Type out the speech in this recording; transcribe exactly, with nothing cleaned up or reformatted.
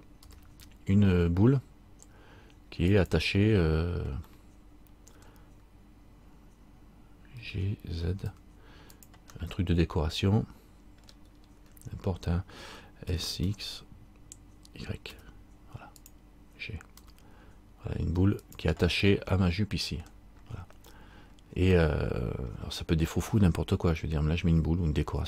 une boule qui est attachée euh, G Z, un truc de décoration, n'importe un S X Y, voilà, G, voilà, une boule qui est attachée à ma jupe ici, voilà. Et euh, alors ça peut être des faux fous, n'importe quoi, je veux dire, là je mets une boule ou une décoration.